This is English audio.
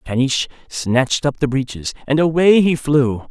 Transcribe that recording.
Caniche snatched up the breeches, and away he flew.